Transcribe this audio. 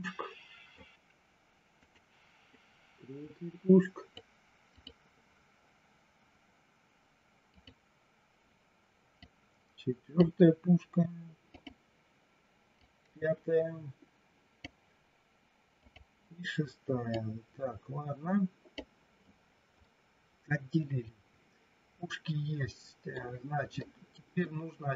Киркушка. Четвертая пушка. Пятая. И шестая. Так, ладно. Отделили. Пушки есть. Значит, теперь нужно